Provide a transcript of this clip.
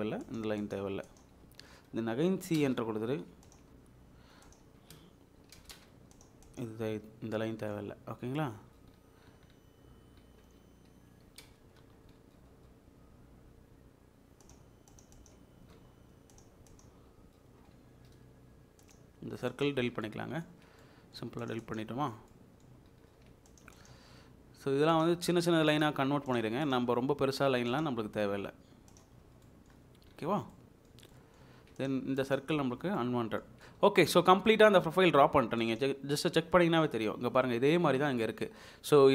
இல்லை, இந்த லைன் தேவையில்லை. தென் அகைன் சி என்ட்ரு கொடுத்துரு, இந்த லைன் தேவையில்லை. ஓகேங்களா? இந்த சர்க்கிள் டெலிட் பண்ணிக்கலாங்க. சிம்பிளாக டெலிட் பண்ணிட்டோமா? ஸோ இதெல்லாம் வந்து சின்ன சின்ன லைனாக கன்வெர்ட் பண்ணிடுங்க. நம்ம ரொம்ப பெருசாக லைன்லாம் நம்மளுக்கு தேவையில்லை. ஓகேவா? தென் இந்த சர்க்கிள் நம்மளுக்கு அன்வான்ட். ஓகே, ஸோ கம்ப்ளீட்டாக அந்த ப்ரொஃபைல் ட்ரா பண்ணிட்டேன். நீங்கள் ஜஸ்ட் செக் பண்ணிங்கன்னாவே தெரியும். இங்கே பாருங்கள், இதே மாதிரி தான் இங்கே இருக்குது. ஸோ